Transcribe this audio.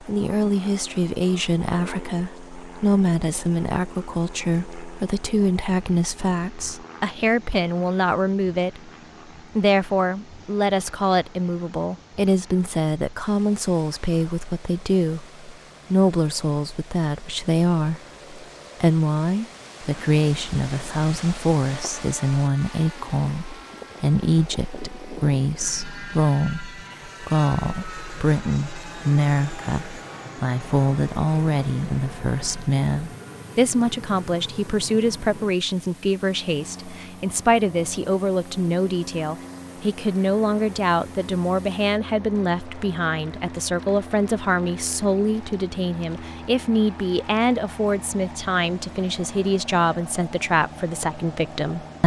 In the early history of Asia and Africa, nomadism and agriculture are the two antagonist facts. A hairpin will not remove it. Therefore, let us call it immovable. It has been said that common souls pay with what they do, nobler souls with that which they are. And why? The creation of 1,000 forests is in one acorn, and Egypt, Greece, Rome, Gaul, Britain, America lie folded already in the first man. This much accomplished, he pursued his preparations in feverish haste. In spite of this, he overlooked no detail. He could no longer doubt that De Morbihan had been left behind at the Circle of Friends of Harmony solely to detain him, if need be, and afford Smith time to finish his hideous job and set the trap for the second victim.